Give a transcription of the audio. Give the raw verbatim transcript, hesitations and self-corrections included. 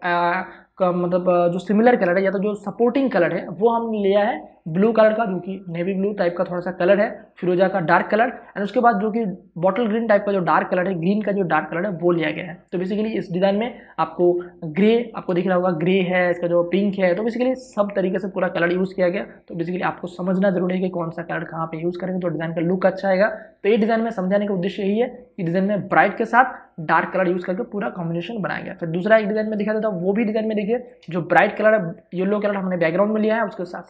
आ, का मतलब जो सिमिलर कलर है या तो जो सपोर्टिंग कलर है वो हमने लिया है ब्लू कलर का, जो कि नेवी ब्लू टाइप का थोड़ा सा कलर है, फिरोजा का डार्क कलर, एंड उसके बाद जो कि बॉटल ग्रीन टाइप का जो डार्क कलर है, ग्रीन का जो डार्क कलर है वो लिया गया है। तो बेसिकली इस डिज़ाइन में आपको ग्रे आपको दिख रहा होगा, ग्रे है, इसका जो पिंक है, तो बेसिकली सब तरीके से पूरा कलर यूज़ किया गया। तो बेसिकली आपको समझना जरूरी है कि कौन सा कलर कहाँ पे यूज़ करेंगे तो डिज़ाइन का लुक अच्छा आएगा। तो ये डिज़ाइन में समझाने का उद्देश्य यही है कि डिज़ाइन में ब्राइट के साथ डार्क कलर यूज़ करके पूरा कॉम्बिनेशन बनाया गया। फिर दूसरा एक डिज़ाइन में दिखा देता हूँ, वो भी डिज़ाइन में देखिए जो ब्राइट कलर है, येलो कलर हमने बैकग्राउंड में लिया है, उसके साथ